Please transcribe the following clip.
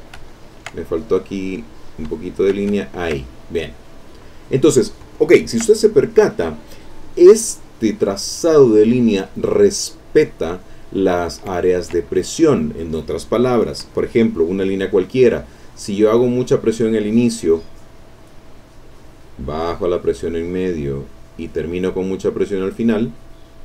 Me faltó aquí un poquito de línea. Ahí, bien. Entonces, ok, si usted se percata, este trazado de línea respeta las áreas de presión. En otras palabras, por ejemplo, una línea cualquiera. Si yo hago mucha presión en el inicio, bajo la presión en medio y termino con mucha presión al final,